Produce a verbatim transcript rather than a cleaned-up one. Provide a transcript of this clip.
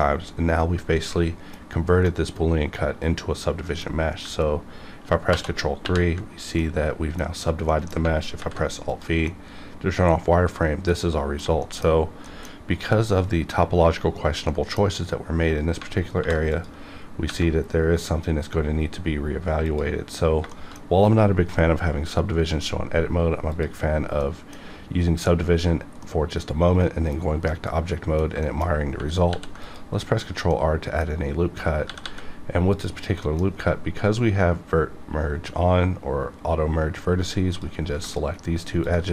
times, and now we've basically converted this Boolean cut into a subdivision mesh. So if I press control three, we see that we've now subdivided the mesh. If I press alt V to turn off wireframe, this is our result. So because of the topological questionable choices that were made in this particular area, we see that there is something that's going to need to be reevaluated. So while I'm not a big fan of having subdivision show in edit mode, I'm a big fan of using subdivision for just a moment and then going back to object mode and admiring the result. Let's press control R to add in a loop cut. And with this particular loop cut, because we have vert merge on or auto merge vertices, we can just select these two edges